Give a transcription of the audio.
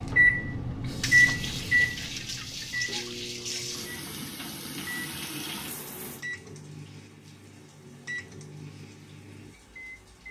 (no speech)